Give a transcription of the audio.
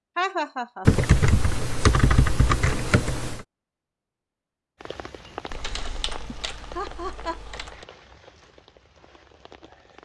Ha ha ha ha.